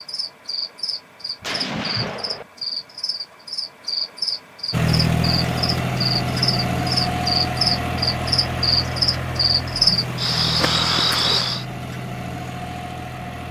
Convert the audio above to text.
(no speech)